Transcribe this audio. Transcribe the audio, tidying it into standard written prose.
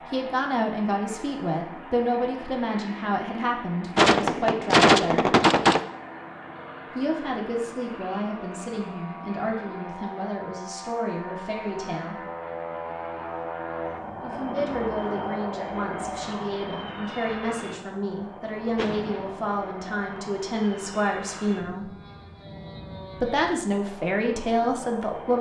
He had gone out and got his feet wet, though nobody could imagine how it had happened, for it was quite dry weather. You have had a good sleep while I have been sitting here, and arguing with him whether it was a story or a fairy tale. You can bid her go to the Grange at once, if she be able, and carry a message from me, that our young lady will follow in time to attend the squire's funeral. But that is no fairy tale, said the little